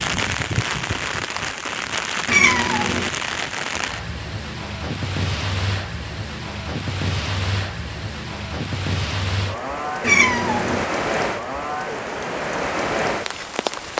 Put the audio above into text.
(no speech)